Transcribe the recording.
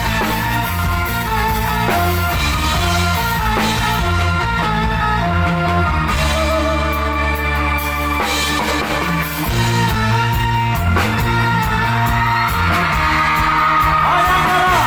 (no speech)